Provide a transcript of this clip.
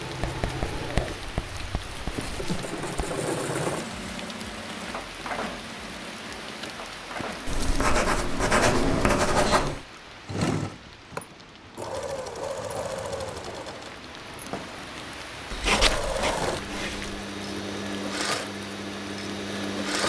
(no speech)